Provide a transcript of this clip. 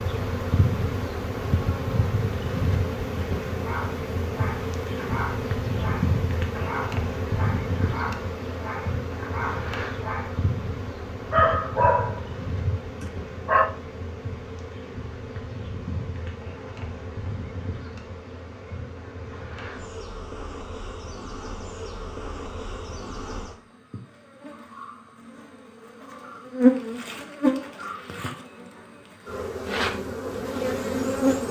(no speech)